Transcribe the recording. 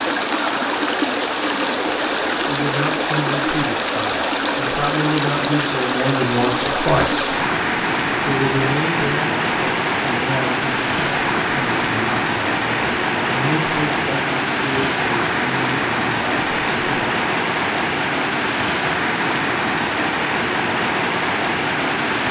You did not seem repeated. I thought we would not do so more than once or twice. Will there be anything